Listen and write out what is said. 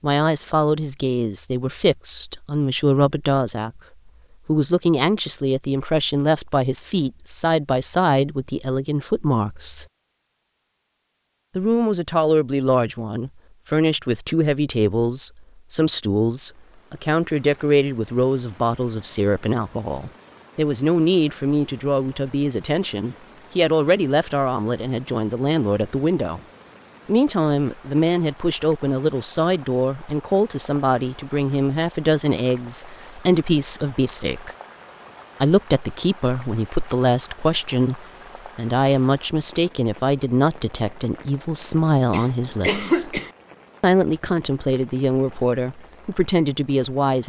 My eyes followed his gaze. They were fixed on Monsieur Robert Darzac, who was looking anxiously at the impression left by his feet side by side with the elegant footmarks. The room was a tolerably large one, furnished with 2 heavy tables, some stools, a counter decorated with rows of bottles of syrup and alcohol. There was no need for me to draw Rouletabille's attention. He had already left our omelette and had joined the landlord at the window. Meantime, the man had pushed open a little side door and called to somebody to bring him 6 eggs and a piece of beefsteak. I looked at the keeper when he put the last question, and I am much mistaken if I did not detect an evil smile on his lips. I silently contemplated the young reporter, who pretended to be as wise